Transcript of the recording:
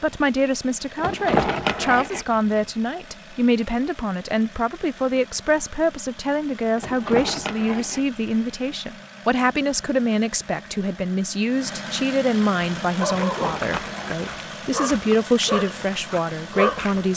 "But, my dearest Mr. Cartwright, Charles is gone there to night, you may depend upon it, and probably for the express purpose of telling the girls how graciously you received the invitation." What happiness could a man expect who had been misused, cheated, and mined by his own father? Right? This is a beautiful sheet of fresh water, great quantities